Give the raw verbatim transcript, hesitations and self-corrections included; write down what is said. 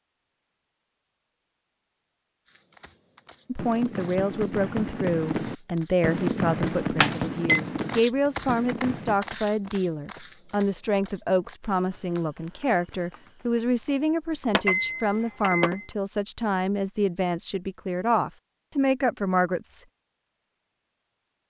point, the rails were broken through, and there he saw the footprints of his ewes. Gabriel's farm had been stocked by a dealer, on the strength of Oak's promising look and character, who was receiving a percentage from the farmer till such time as the advance should be cleared off, to make up for Margaret's